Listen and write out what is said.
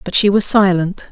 but she was silent.